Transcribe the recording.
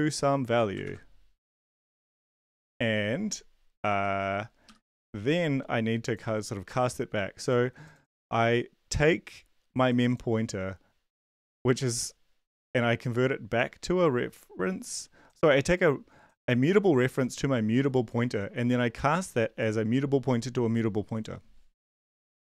some value. And then I need to sort of cast it back. So I take my mem pointer, and I convert it back to a reference. So I take a mutable reference to my mutable pointer, and then I cast that as a mutable pointer to a mutable pointer.